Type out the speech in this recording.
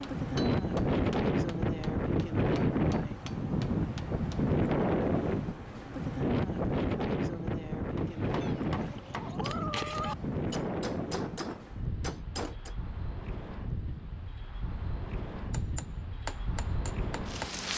Look at them pigs over there making love tonight. Look at them pigs over there making love tonight.